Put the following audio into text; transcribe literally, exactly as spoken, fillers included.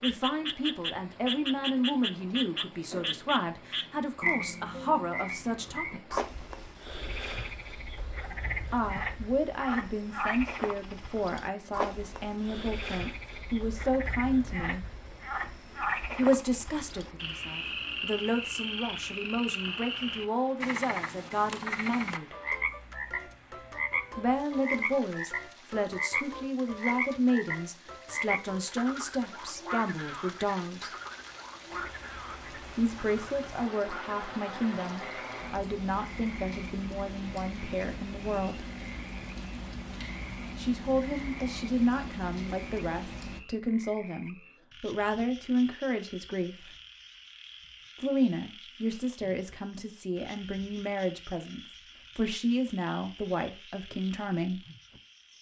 Refined people, and every man and woman he knew could be so described, had of course a horror of such topics. Ah, would I had been sent here before I saw this amiable prince, who was so kind to me. He was disgusted with himself, with a loathsome rush of emotion breaking through all the reserves that guarded his manhood. Bare-legged boys flirted sweetly with ragged maidens, slept on stone steps, gambled with dogs. These bracelets are worth half my kingdom. I did not think there had been more than one pair in the world. She told him that she did not come, like the rest, to console him, but rather to encourage his grief. Florina, your sister is come to see and bring you marriage presents, for she is now the wife of King Charming.